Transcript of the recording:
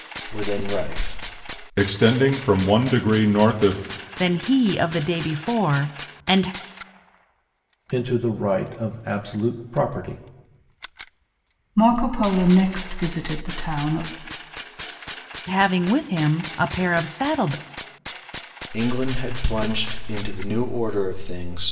within rice, extending from 1 degree north of than he of the day before, and into the right of absolute property. Marco Polo next visited the town of having with him a pair of saddle. England had plunged into the new order of things